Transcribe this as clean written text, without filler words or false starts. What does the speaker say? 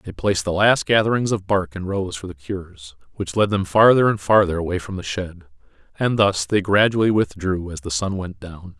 They placed the last gatherings of bark in rows for the cures, which led them farther and farther away from the shed, and thus they gradually withdrew as the sun went down.